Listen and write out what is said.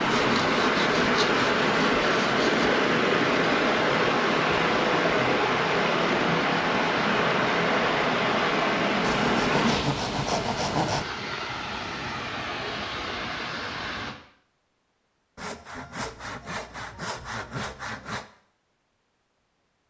(no speech)